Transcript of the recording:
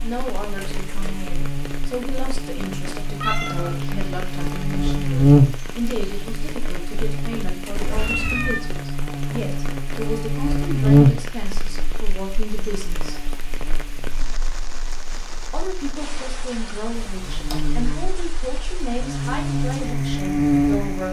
No others would remain, so he lost the interest of the capital he had locked up in machinery. Indeed, it was difficult to get payment for the orders completed, yet there was the constant drain of expenses for working the business. Other people prosper and grow rich, and hold their fortune makes high pride action, though